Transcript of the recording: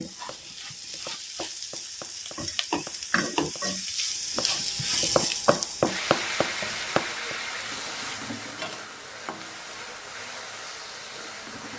(no speech)